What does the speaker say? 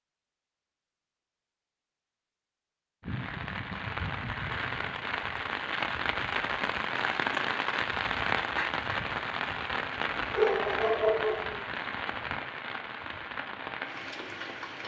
(no speech)